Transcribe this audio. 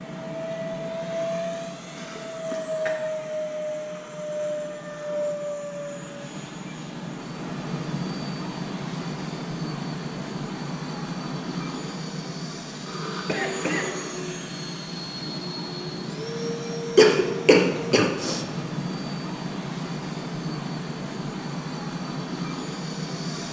(no speech)